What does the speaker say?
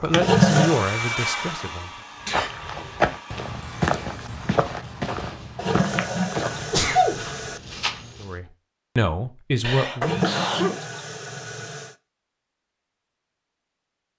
But let this war ever distress about it. Sorry. No, is what we...